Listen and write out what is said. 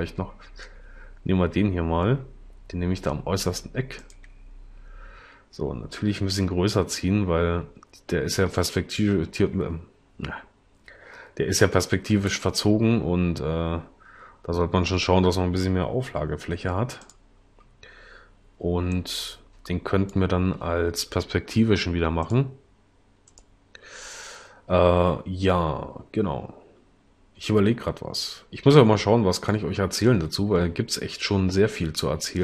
Vielleicht noch. Nehmen wir den hier mal. Den nehme ich da am äußersten Eck. So, natürlich ein bisschen größer ziehen, weil der ist ja perspektivisch verzogen und da sollte man schon schauen, dass man ein bisschen mehr Auflagefläche hat. Und den könnten wir dann als perspektivischen wieder machen. Ja, genau. Ich überlege gerade was. Ich muss aber mal schauen, was kann ich euch erzählen dazu, weil gibt es echt schon sehr viel zu erzählen.